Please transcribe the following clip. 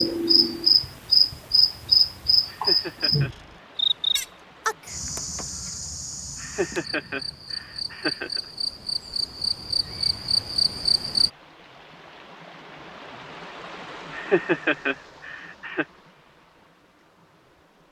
(no speech)